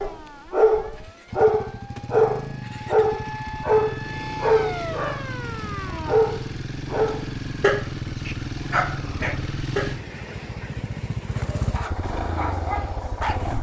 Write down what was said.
(no speech)